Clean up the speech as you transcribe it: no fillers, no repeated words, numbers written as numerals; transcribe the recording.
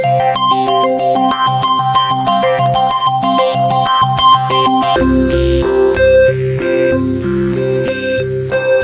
(no speech)